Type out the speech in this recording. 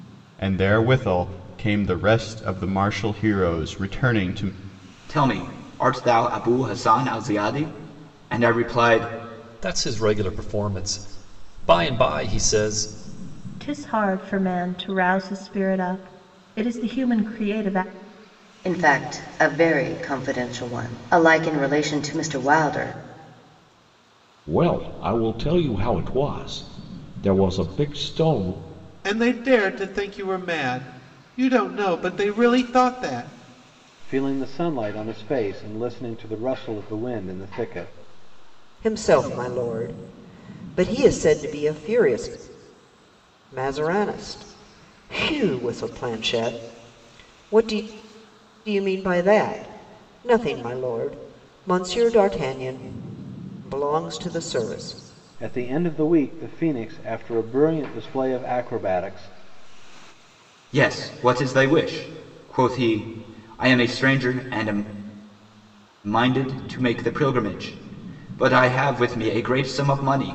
And therewithal came the rest of the martial heroes returning to Tell me, art thou Abu Hassan al-Ziyadi? And I replied, That's his regular performance. By and by he says, 'Tis hard for man to rouse his spirit up. It is the human creative act. In fact, a very confidential one, alike in relation to Mr. Wilder. Well, I will tell you how it was. There was a big stone. And they dared to think you were mad. You don't know, but they really thought that. Feeling the sunlight on his face and listening to the rustle of the wind in the thicket. Himself, my lord. But he is said to be a furious Mazarinist. Phew, whistled Planchet. What do you mean by that? Nothing, my lord. Monsieur d'Artagnan belongs to the service. At the end of the week, the Phoenix, after a brilliant display of acrobatics. Yes, what is thy wish? Quoth he, I am a stranger and am minded to make the pilgrimage, but I have with me a great sum of money.